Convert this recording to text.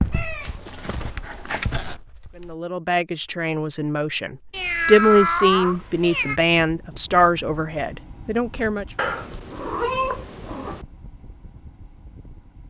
when the little baggage train was in motion, dimly seen beneath the band of stars overhead. They don't care much for